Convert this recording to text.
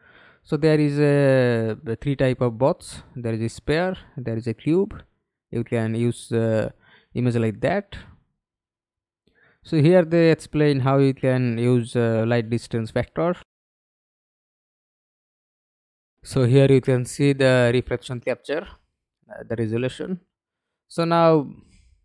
So there is a 3 type of bots. There is a sphere, there is a cube. You can use image like that. So here they explain how you can use light distance vector. So here you can see the reflection capture, the resolution. So now